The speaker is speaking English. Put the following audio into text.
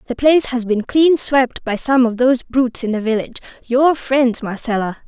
The place has been clean swept by some of those brutes in the village. Your friends, Marcella.